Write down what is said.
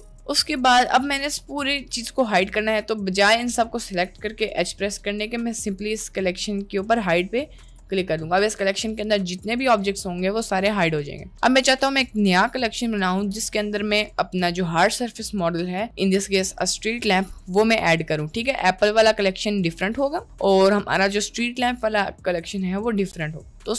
उसके बाद अब मैंने इस पूरी चीज़ को हाइड करना है, तो बजाय इन सब को सिलेक्ट करके एच प्रेस करने के मैं सिंपली इस कलेक्शन के ऊपर हाइड पे क्लिक कर दूंगा। अब इस कलेक्शन के अंदर जितने भी ऑब्जेक्ट्स होंगे वो सारे हाइड हो जाएंगे। अब मैं चाहता हूँ मैं एक नया कलेक्शन बनाऊं जिसके अंदर मैं अपना जो हार्ड सरफेस मॉडल है, in this case street lamp, वो मैं ऐड करूं। ठीक है, एप्पल वाला कलेक्शन डिफरेंट होगा और हमारा जो स्ट्रीट लैम्प वाला कलेक्शन है वो डिफरेंट होगा। तो